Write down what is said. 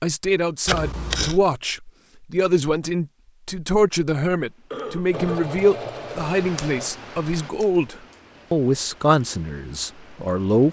I stayed outside to watch. The others went in to torture the hermit, to make him reveal the hiding place of his gold. Wisconsiners are low